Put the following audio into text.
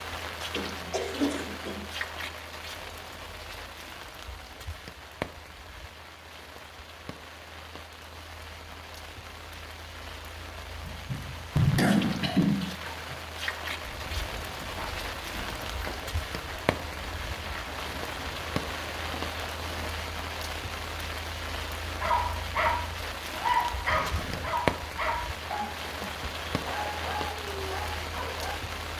(no speech)